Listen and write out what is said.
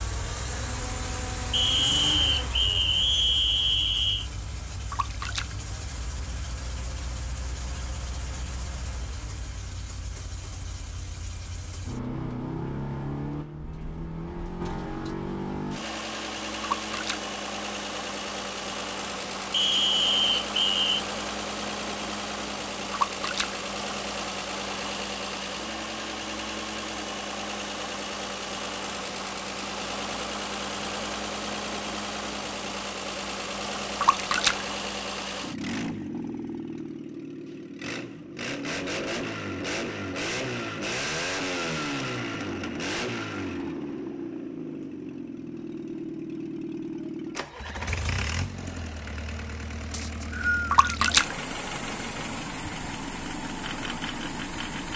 (no speech)